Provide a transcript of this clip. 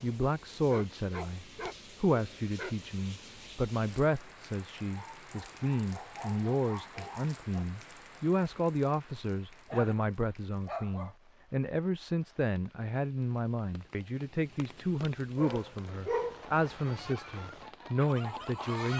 "You black sword," said I, "who asked you to teach me?" "But my breath," says she, "is clean, and yours is unclean." "You ask all the officers whether my breath is unclean." And ever since then I had it in my mind to take these 200 roubles from her, as from a sister, knowing that you were innocent.